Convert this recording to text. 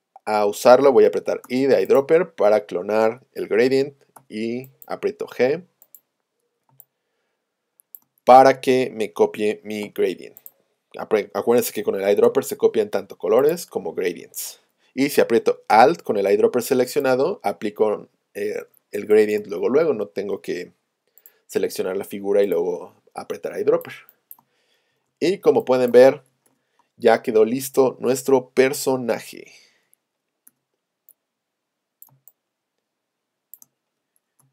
a usarlo voy a apretar I de eyedropper para clonar el gradient y aprieto G para que me copie mi gradient. Acuérdense que con el eyedropper se copian tanto colores como gradients. Y si aprieto Alt con el eyedropper seleccionado, aplico el gradient luego. No tengo que seleccionar la figura y luego apretar eyedropper. Y como pueden ver, ya quedó listo nuestro personaje.